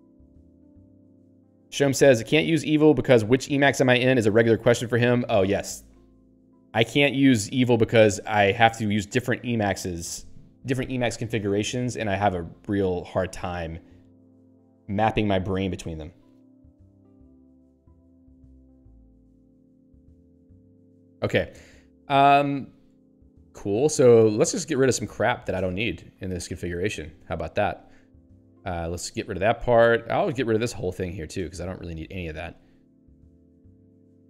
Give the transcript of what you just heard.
Shom says, I can't use evil because which Emacs am I in is a regular question for him. Oh, yes. I can't use evil because I have to use different Emacs configurations, and I have a real hard time mapping my brain between them. Okay. Cool. So let's just get rid of some crap that I don't need in this configuration. How about that? Let's get rid of that part. I'll get rid of this whole thing here too, because I don't really need any of that.